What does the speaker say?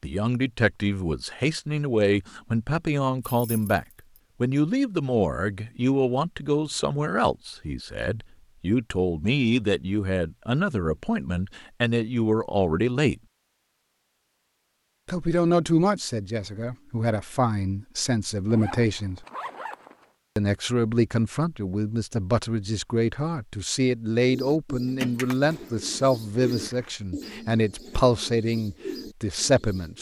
The young detective was hastening away when Papillon called him back. "When you leave the morgue, you will want to go somewhere else," he said. "You told me that you had another appointment and that you were already late." "Hope you don't know too much," said Jessica, who had a fine sense of limitations. Inexorably confronted with Mr. Butteridge's great heart, to see it laid open in relentless self-vivisection and its pulsating dissemination